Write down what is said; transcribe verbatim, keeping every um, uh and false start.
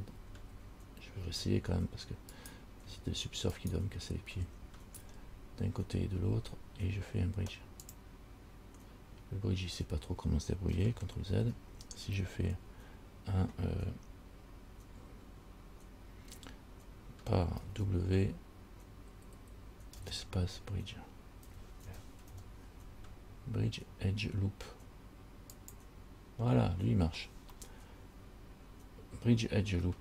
Je vais essayer quand même parce que c'est le subsurf qui doit me casser les pieds. D'un côté et de l'autre, et je fais un bridge. Le bridge il sait pas trop comment se débrouiller, contrôle Z. Si je fais un euh, par W espace bridge. Bridge edge loop. Voilà, lui il marche. Bridge edge loop.